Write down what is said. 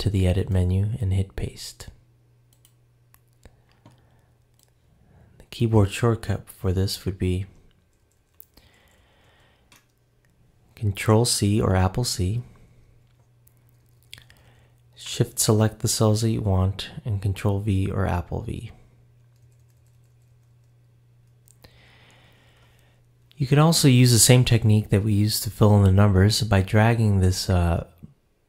to the edit menu and hit paste. The keyboard shortcut for this would be Control-C or Apple-C. Shift select the cells that you want and Control-V or Apple-V. You can also use the same technique that we used to fill in the numbers by dragging this